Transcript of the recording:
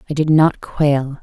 I did not quail.